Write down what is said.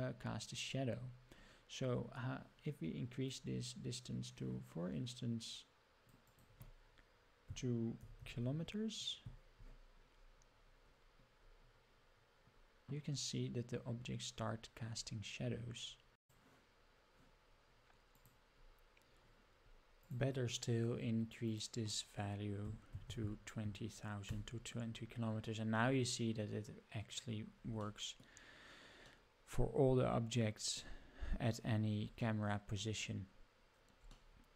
cast a shadow. So if we increase this distance to, for instance, 2 kilometers, you can see that the objects start casting shadows. Better still, increase this value to 20,000 to 20 kilometers, and now you see that it actually works for all the objects at any camera position.